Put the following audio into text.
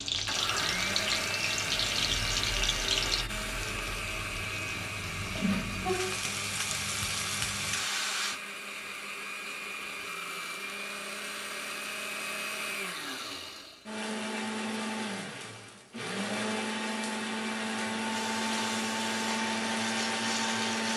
(no speech)